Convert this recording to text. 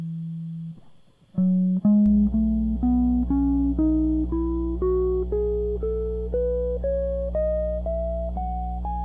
(no speech)